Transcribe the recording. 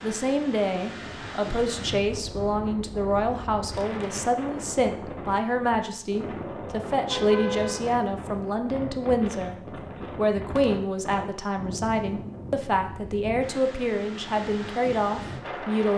The same day, a post-chaise belonging to the royal household was suddenly sent by Her Majesty to fetch Lady Josiana from London to Windsor, where the Queen was at the time residing. The fact that the heir to a peerage had been carried off, mutilated,